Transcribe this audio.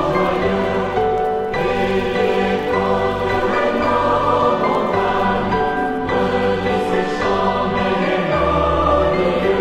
(no speech)